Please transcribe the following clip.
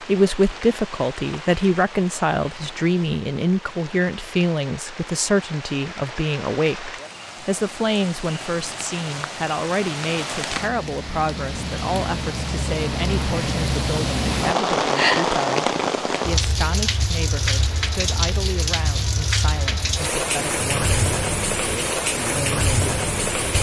It was with difficulty that he reconciled his dreamy and incoherent feelings with the certainty of being awake, as the flames, when first seen, had already made so terrible a progress that all efforts to save any portion of the building inevitably futile. The astonished neighborhood stood idly around in silent and pathetic wonder.